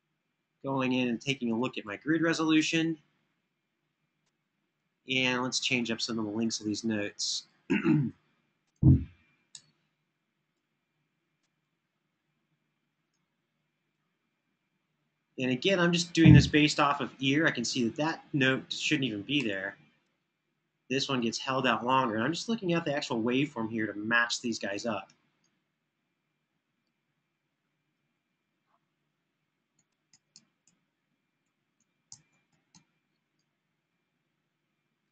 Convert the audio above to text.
Going in and taking a look at my grid resolution. And let's change up some of the links of these notes. And again, I'm just doing this based off of ear. I can see that that note shouldn't even be there. This one gets held out longer. And I'm just looking at the actual waveform here to match these guys up.